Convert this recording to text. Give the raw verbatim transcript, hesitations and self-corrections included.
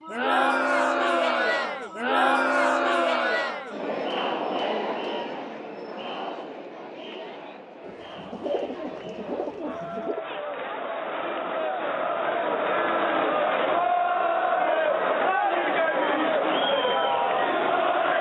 (no speech)